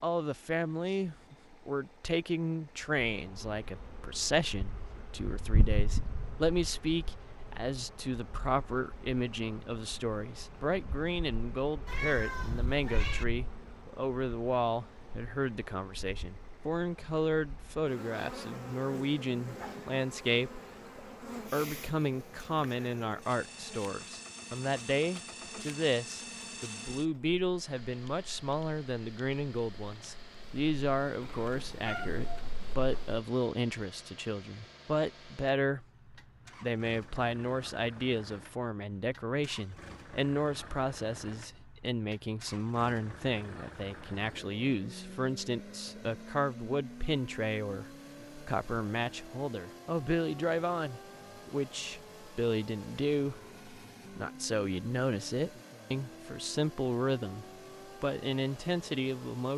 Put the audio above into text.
all of the family were taking trains like a procession for 2 or 3 days. Let me speak as to the proper imaging of the stories. Bright green and gold parrot in the mango tree over the wall had heard the conversation. Foreign-colored photographs of Norwegian landscape are becoming common in our art stores. From that day to this, the blue beetles have been much smaller than the green and gold ones. These are, of course, accurate, but of little interest to children. But better, they may apply Norse ideas of form and decoration, and Norse processes in making some modern thing that they can actually use. For instance, a carved wood pin tray or copper match holder. Oh, Billy, drive on! Which Billy didn't do. Not so you'd notice it. For simple rhythm, but an intensity of emotion.